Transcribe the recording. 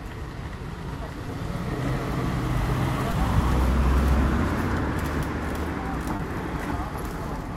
(no speech)